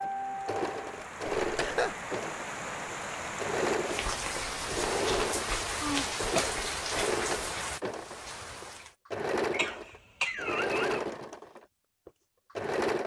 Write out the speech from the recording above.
(no speech)